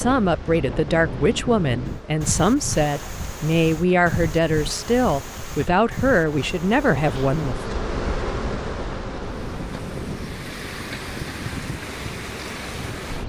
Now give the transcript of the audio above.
Some upbraided the Dark Witch Woman, and some said, "Nay, we are her debtors still. Without her, we should never have won the fight."